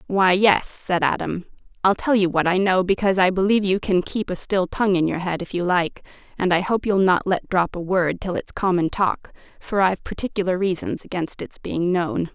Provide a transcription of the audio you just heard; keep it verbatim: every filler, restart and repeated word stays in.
"Why, yes," said Adam. "I'll tell you what I know, because I believe you can keep a still tongue in your head if you like, and I hope you'll not let drop a word till it's common talk, for I've particular reasons against its being known."